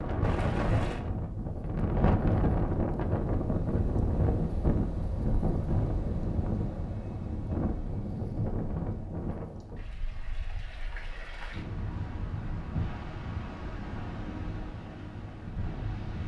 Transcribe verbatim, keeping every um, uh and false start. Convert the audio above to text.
(no speech)